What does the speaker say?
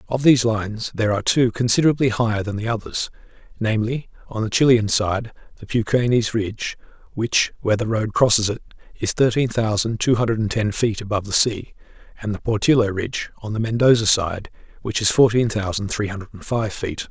Of these lines, there are two considerably higher than the others, namely, on the Chilean side, the Pucanes Ridge, which, where the road crosses it, is 13,210 feet above the sea, and the Portillo Ridge on the Mendoza side, which is 14,305 feet.